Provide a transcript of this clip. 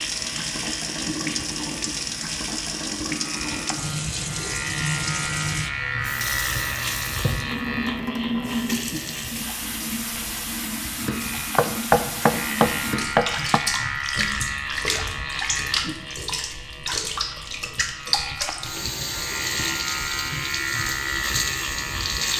(no speech)